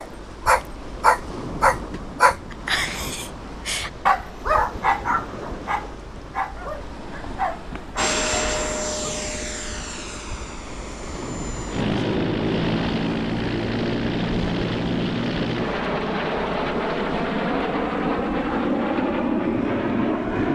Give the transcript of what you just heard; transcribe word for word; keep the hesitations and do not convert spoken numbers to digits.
(no speech)